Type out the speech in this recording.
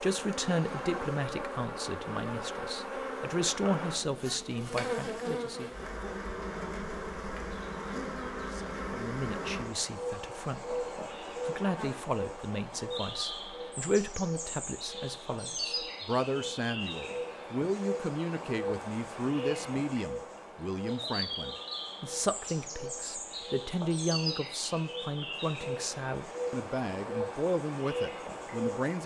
just returned a diplomatic answer to my mistress, and to restore her self-esteem by frank courtesy. From the minute she received that affront, I gladly followed the mate's advice, and wrote upon the tablets as follows. Brother Samuel, will you communicate with me through this medium? William Franklin. The suckling pigs, the tender young of some fine grunting sow. In a bag and boil them with it. When the brains